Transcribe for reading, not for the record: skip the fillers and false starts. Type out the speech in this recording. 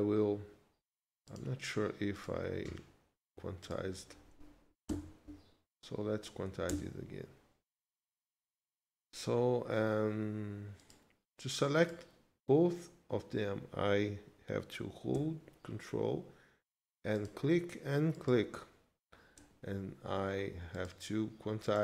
I'm not sure if I quantized. So let's quantize it again. So to select both of them, I have to hold Control and click, and I have to quantize